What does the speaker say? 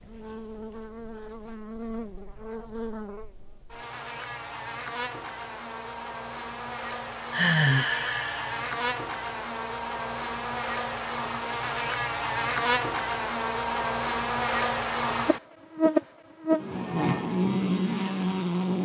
(no speech)